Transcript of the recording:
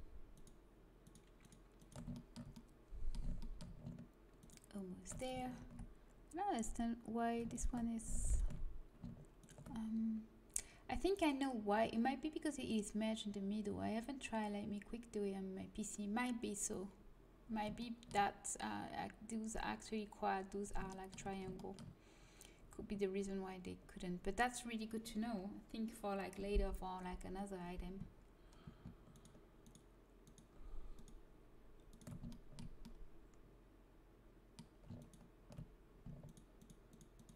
Almost there. I don't understand why this one is I think I know why. It might be because it is merged in the middle. I haven't tried like me quick do it on my PC. Might be so. Might be that those are actually quad, those are like triangle. Could be the reason why they couldn't, but that's really good to know. I think for like later for like another item.